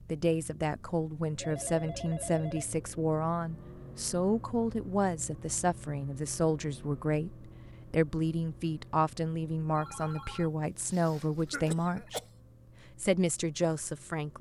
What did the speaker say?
The days of that cold winter of 1776 wore on. So cold it was that the suffering of the soldiers were great, their bleeding feet often leaving marks on the pure white snow over which they marched, said Mr. Joseph frankly.